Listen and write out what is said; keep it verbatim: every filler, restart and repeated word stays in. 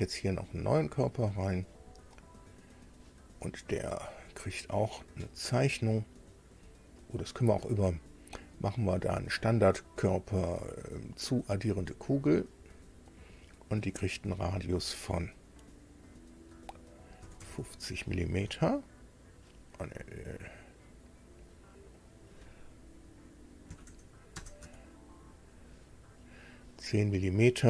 Jetzt hier noch einen neuen Körper rein. Und der kriegt auch eine Zeichnung. Oh, das können wir auch über... Machen wir da einen Standardkörper äh, zu addierende Kugel. Und die kriegt einen Radius von fünfzig Millimeter. Und, äh, zehn Millimeter.